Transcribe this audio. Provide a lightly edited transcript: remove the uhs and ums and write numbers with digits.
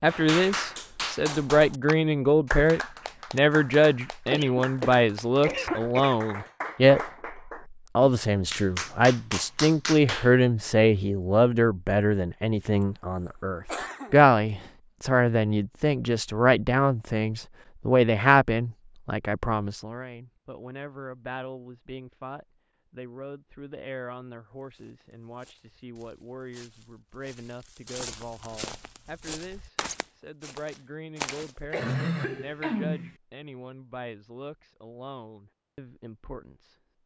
After this, said the bright green and gold parrot, never judge anyone by his looks alone. Yet, all the same is true. I distinctly heard him say he loved her better than anything on the earth. Golly, it's harder than you'd think just to write down things the way they happen, like I promised Lorraine. But whenever a battle was being fought, they rode through the air on their horses and watched to see what warriors were brave enough to go to Valhalla. After this, said the bright green and gold parrot, never judge anyone by his looks alone. Of importance.